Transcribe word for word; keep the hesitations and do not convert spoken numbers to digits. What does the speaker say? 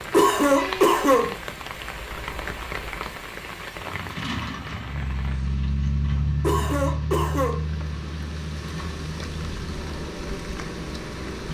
(no speech)